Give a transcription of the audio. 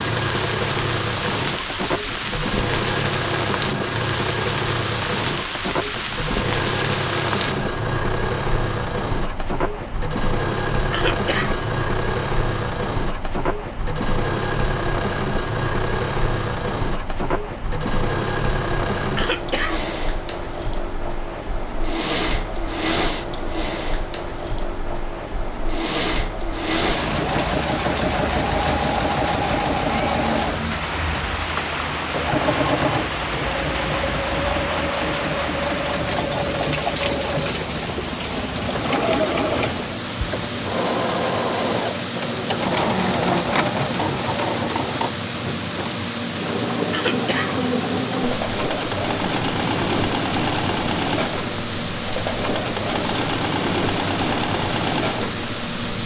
(no speech)